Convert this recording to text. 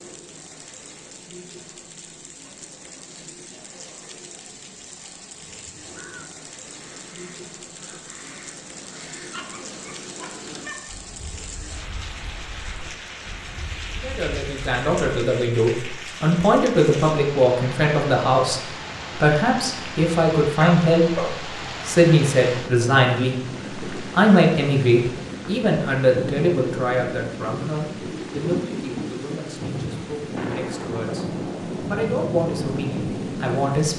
Later, let me stand over to the window and pointed to the public walk in front of the house. "Perhaps if I could find help," Sydney said resignedly, "I might emigrate, even under the terrible trial that wrung her." The nobility of the woman's nature spoke in the next words. "But I don't want his opinion. I want his